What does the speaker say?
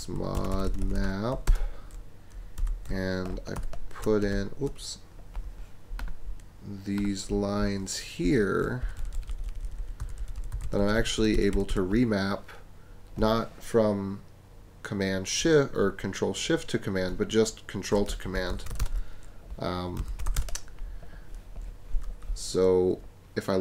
mod map, and I put in, oops, these lines here, then I'm actually able to remap not from Command Shift or Control Shift to Command, but just Control to Command. So if I